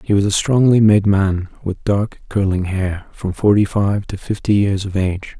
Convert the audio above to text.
He was a strongly made man with dark curling hair, from 45 to 50 years of age.